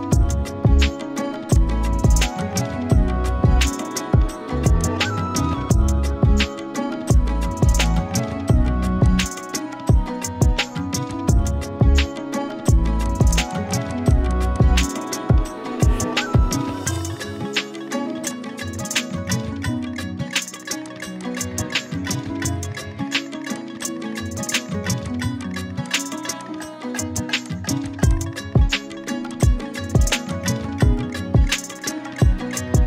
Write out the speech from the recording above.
(no speech)